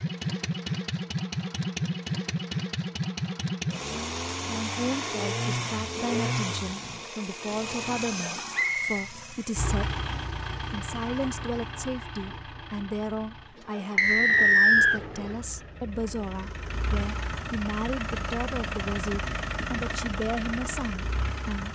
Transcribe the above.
My home falls distract my attention from the faults of other men, for it is said, "In silence dwelleth safety," and thereon I have heard the lines that tell us at Basora, where he married the daughter of the Wazir, and that she bare him a son, and